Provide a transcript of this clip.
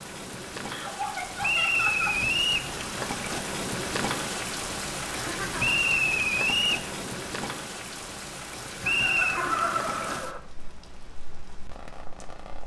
(no speech)